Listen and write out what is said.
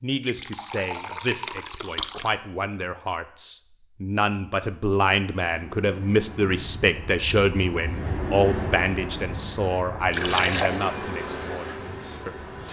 Needless to say, this exploit quite won their hearts. None but a blind man could have missed the respect they showed me when, all bandaged and sore, I lined them up next morning.